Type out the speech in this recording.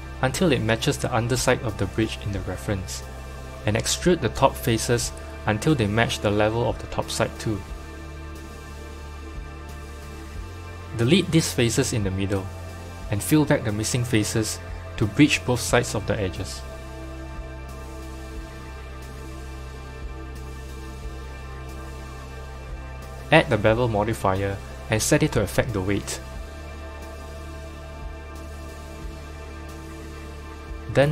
until it matches the underside of the bridge in the reference, and extrude the top faces until they match the level of the top side too. Delete these faces in the middle, and fill back the missing faces to bridge both sides of the edges. Add the bevel modifier and set it to affect the weight.